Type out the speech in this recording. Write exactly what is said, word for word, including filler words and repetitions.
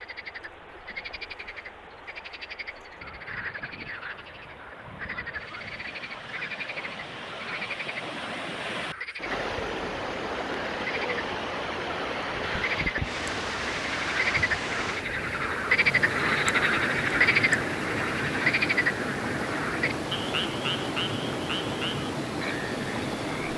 (no speech)